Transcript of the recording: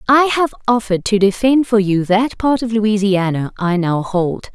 I have offered to defend for you that part of Louisiana I now hold.